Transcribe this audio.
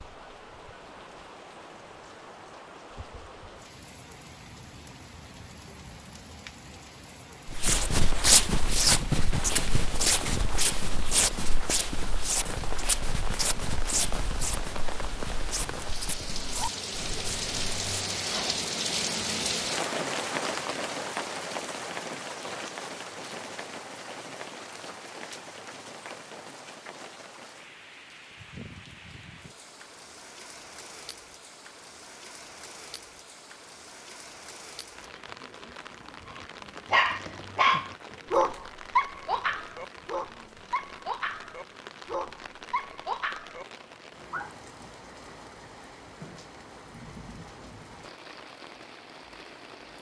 (no speech)